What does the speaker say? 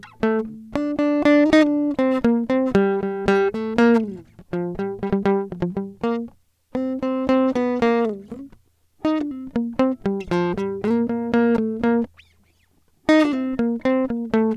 (no speech)